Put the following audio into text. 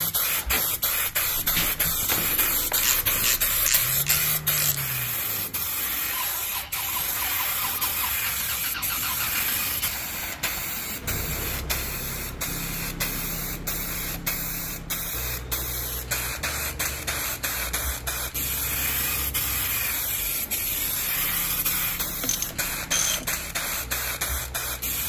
(no speech)